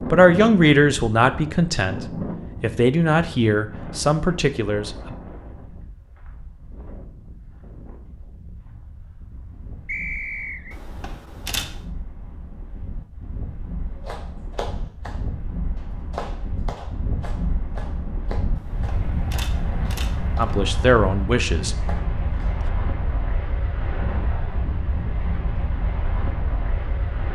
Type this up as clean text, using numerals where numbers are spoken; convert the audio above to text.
But our young readers will not be content if they do not hear some particulars accomplish their own wishes.